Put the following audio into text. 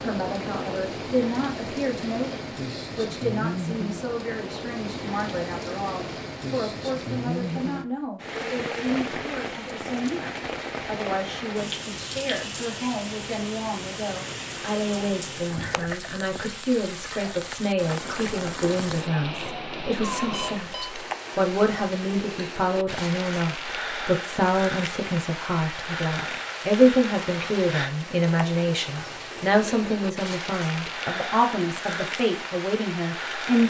Her mother, however, did not appear to notice, which did not seem so very strange to Margaret after all, for of course her mother had not known if any poor people so near. Otherwise she was to be spared. Her home was then long ago. I lay awake last night, and I could hear the scrape of snails creeping up the window glass. It was so soft. What would have immediately followed I know not, but sorrow and sickness of heart I doubt. Everything has been clear then, in imagination. Now something was undefined, of the awfulness of the fate awaiting her, and